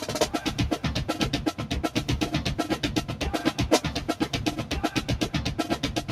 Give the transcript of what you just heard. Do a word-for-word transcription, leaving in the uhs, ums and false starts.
(no speech)